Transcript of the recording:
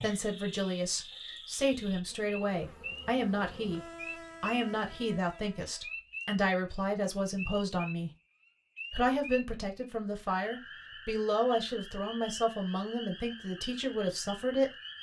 Then said Virgilius, Say to him straightway, I am not he. I am not he thou thinkest. And I replied as was imposed on me. Could I have been protected from the fire? Below I should have thrown myself among them and think that the teacher would have suffered it.